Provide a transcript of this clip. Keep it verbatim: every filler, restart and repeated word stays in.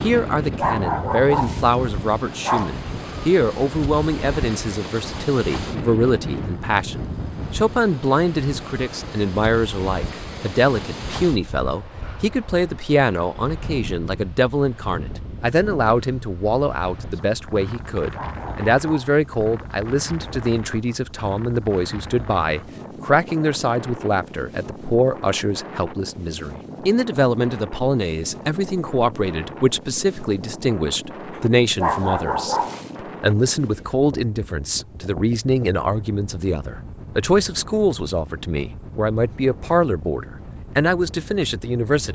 Here are the canon, buried in flowers of Robert Schumann. Here, overwhelming evidences of versatility, virility, and passion. Chopin blinded his critics and admirers alike. A delicate, puny fellow, he could play the piano on occasion like a devil incarnate. I then allowed him to wallow out the best way he could, and as it was very cold, I listened to the entreaties of Tom and the boys who stood by, cracking their sides with laughter at the poor usher's helpless misery. In the development of the Polonaise, everything cooperated which specifically distinguished the nation from others, and listened with cold indifference to the reasoning and arguments of the other. A choice of schools was offered to me, where I might be a parlor boarder, and I was to finish at the university.